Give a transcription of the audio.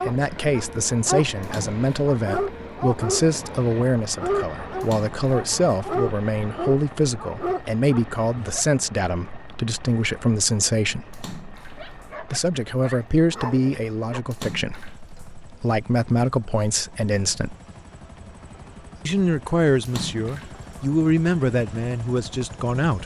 In that case, the sensation as a mental event will consist of awareness of the color, while the color itself will remain wholly physical and may be called the sense datum to distinguish it from the sensation. The subject, however, appears to be a logical fiction, like mathematical points and instant. Vision requires, monsieur, you will remember that man who has just gone out.